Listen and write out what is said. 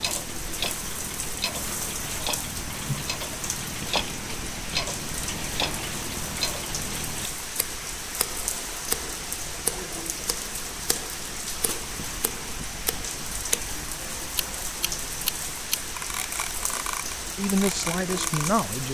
Even the slightest knowledge